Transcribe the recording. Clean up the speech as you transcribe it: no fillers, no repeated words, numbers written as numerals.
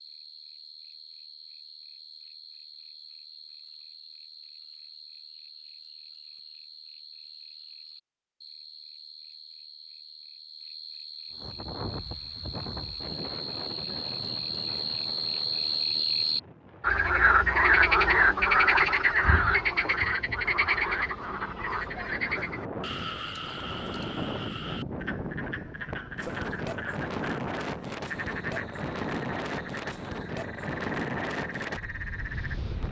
(no speech)